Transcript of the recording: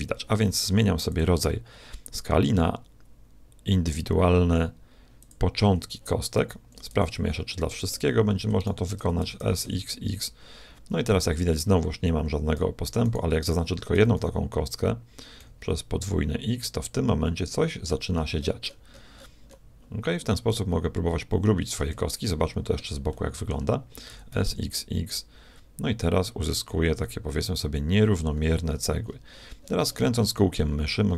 widać. A więc zmieniam sobie rodzaj skali na indywidualne początki kostek. Sprawdźmy jeszcze, czy dla wszystkiego będzie można to wykonać. S, X, X. No i teraz jak widać znowuż nie mam żadnego postępu, ale jak zaznaczę tylko jedną taką kostkę przez podwójne X, to w tym momencie coś zaczyna się dziać. Ok, w ten sposób mogę próbować pogrubić swoje kostki. Zobaczmy to jeszcze z boku, jak wygląda. S, X, X. No i teraz uzyskuję takie, powiedzmy sobie, nierównomierne cegły. Teraz kręcąc kółkiem myszy